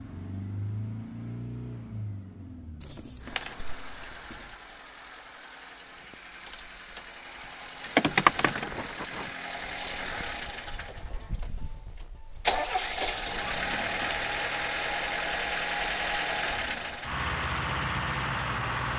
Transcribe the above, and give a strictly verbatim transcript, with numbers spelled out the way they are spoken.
(no speech)